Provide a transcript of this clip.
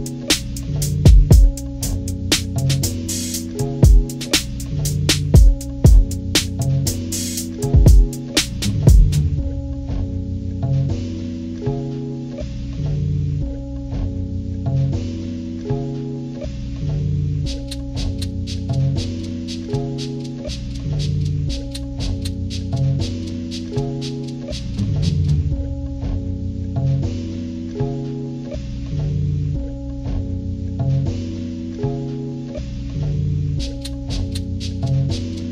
(no speech)